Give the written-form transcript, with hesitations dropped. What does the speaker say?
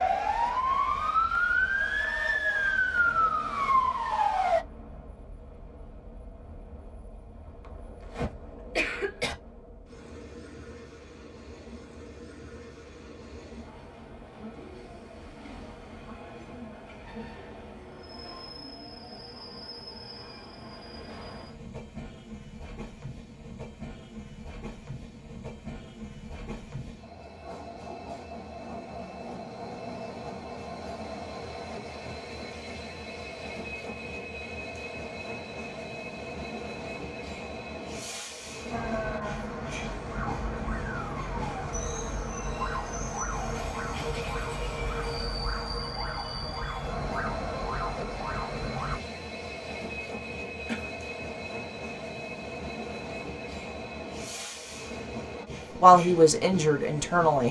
while he was injured internally.